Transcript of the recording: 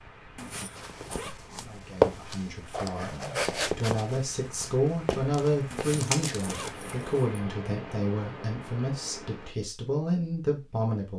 I gave 100 fly to another 6 score to another 300, according to that they were infamous, detestable and abominable.